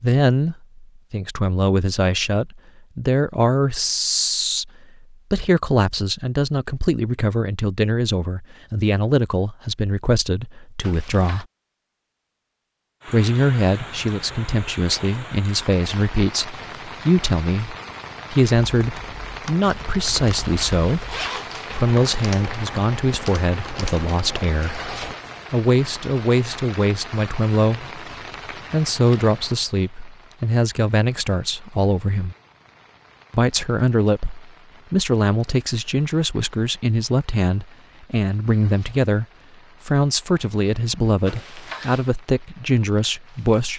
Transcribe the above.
Then, thinks Twemlow with his eyes shut, there are but here collapses and does not completely recover until dinner is over and the analytical has been requested to withdraw. Raising her head, she looks contemptuously in his face and repeats, "You tell me." He has answered, "Not precisely so." Twemlow's hand has gone to his forehead with a lost air. "A waste, a waste, a waste, my Twemlow," and so drops asleep and has galvanic starts all over him. Bites her underlip. Mr. Lamel takes his gingerous whiskers in his left hand and, bringing them together, frowns furtively at his beloved out of a thick, gingerous bush